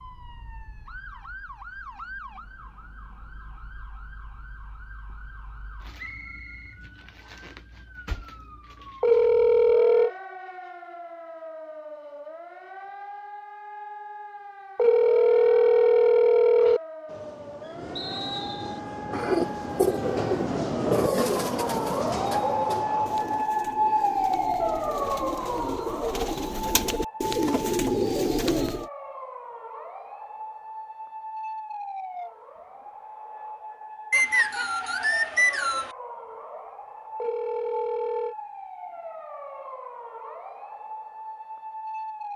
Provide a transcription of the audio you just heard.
(no speech)